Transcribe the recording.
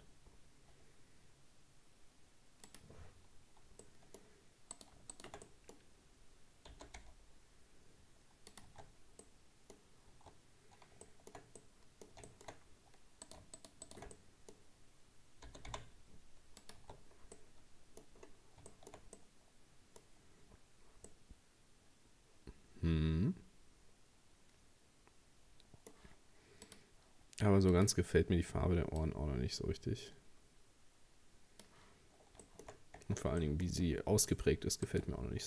Aber so ganz gefällt mir die Farbe der Ohren auch noch nicht so richtig. Und vor allen Dingen, wie sie ausgeprägt ist, gefällt mir auch noch nicht